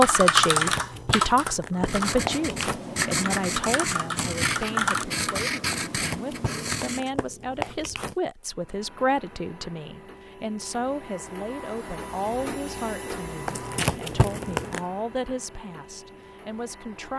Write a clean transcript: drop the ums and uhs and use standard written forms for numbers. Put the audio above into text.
said she, he talks of nothing but you. And when I told him I would fain have persuaded him to come with me, the man was out of his wits with his gratitude to me, and so has laid open all his heart to me, and told me all that has passed, and was contrite